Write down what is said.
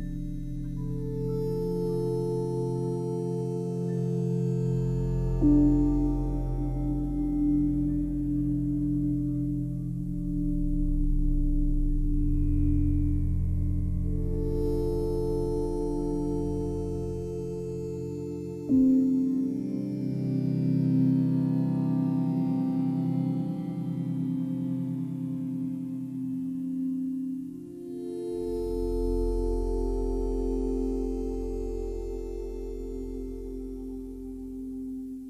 (no speech)